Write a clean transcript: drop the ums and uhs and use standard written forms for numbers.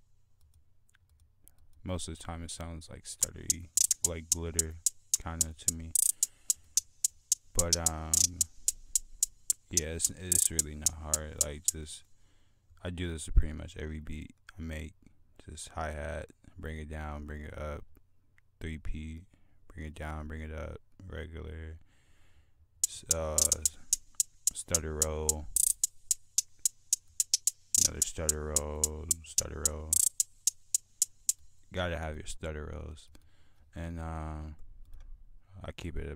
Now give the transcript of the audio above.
Most of the time it sounds like stuttery, like glitter kind of to me. But yeah, it's really not hard. Like, just I do this to pretty much every beat I make. Just hi-hat, bring it down, bring it up, 3P, bring it down, bring it up, regular, stutter roll, another stutter roll. Gotta have your stutter rolls. And I keep it